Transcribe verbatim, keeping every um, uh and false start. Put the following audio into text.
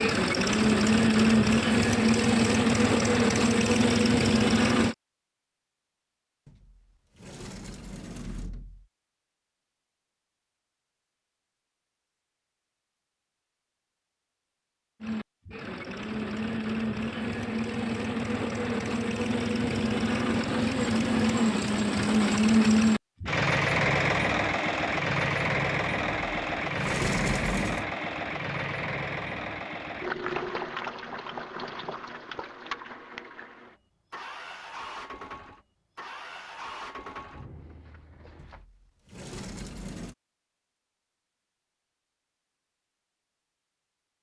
(no speech)